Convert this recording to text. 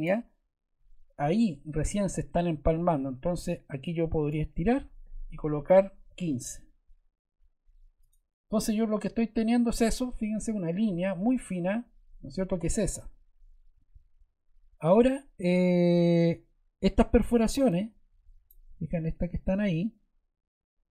ahí recién se están empalmando. Entonces aquí yo podría estirar y colocar 15. Entonces yo lo que estoy teniendo es eso, fíjense, una línea muy fina, ¿no es cierto?, que es esa. Ahora, estas perforaciones, fíjense, estas que están ahí,